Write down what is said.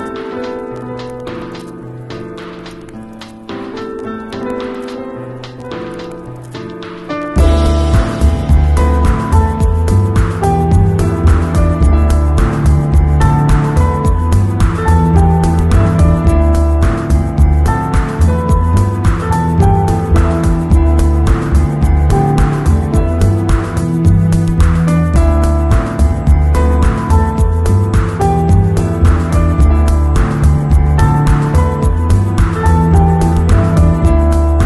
(no speech)